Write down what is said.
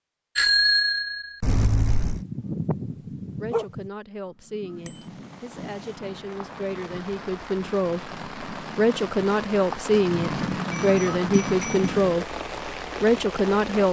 Rachel could not help seeing it. His agitation was greater than he could control. Rachel could not help seeing it, greater than he could control. Rachel could not help